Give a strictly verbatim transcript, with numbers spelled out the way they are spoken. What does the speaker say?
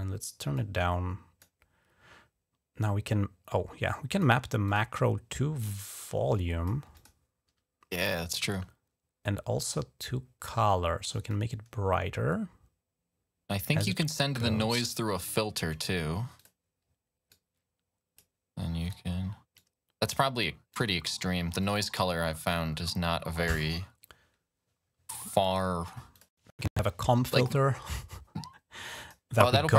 And let's turn it down. Now we can, oh yeah, we can map the macro to volume. Yeah, that's true. And also to color, so we can make it brighter. I think you can send goes. the noise through a filter too. And you can, that's probably pretty extreme. The noise color I've found is not a very far. We can have a comp filter. Like, that oh, that'll go